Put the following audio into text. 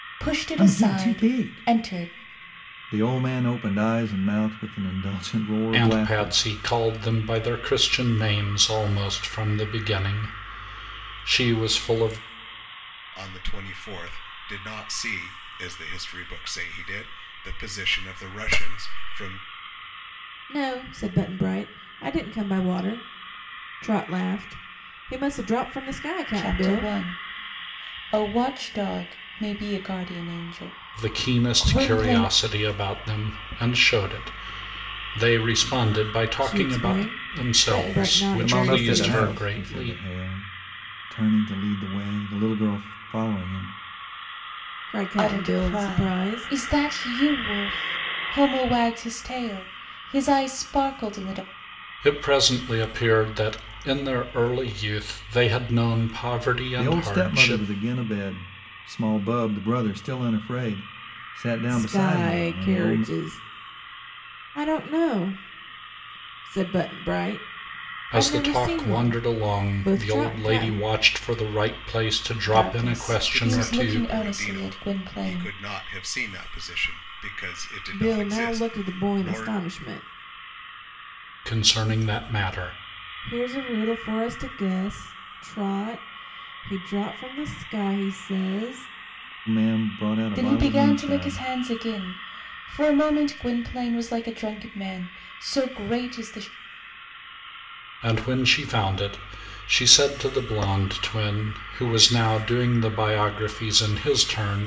pushed it aside, entered. The old man opened eyes and mouth with an indulgent roar. Aunt Patsy called them by their Christian names almost from the beginning. She was full of... On the 24th, did not see, as the history books say he did, the position of the Russians from... No, said Button-Bright. I didn't come by water. Trot laughed. He must have dropped from the sky, Captain Bill. Chapter 1. A watchdog may be a guardian angel. The keenest curiosity about them, and showed it. They responded by talking about themselves, which pleased her greatly. Turning to lead the way, the little girl following him. Cried Captain Bill in surprise. Is that you, Wolf? Homo wagged his tail. His eyes sparkled in the dark. It presently appeared that in their early youth they had known poverty and hardship. The old stepmother was again abed. Small Bub, the brother, still unafraid, sat down beside him. Sky carriages. I don't know, said Button-Bright. As the talk wandered along, the old lady watched for the right place to drop in a question or two. He could not have seen that position because it did not exist. Bill now looked at the boy in astonishment. Concerning that matter. Here's a riddle for us to guess. Trot. He dropped from the sky, he says. Man brought out a Then he began to lick his hands again. For a moment, Gwynplaine was like a drunken man. So great is the... And when she found it, she said to the blonde twin, who was now doing the biographies in his turn,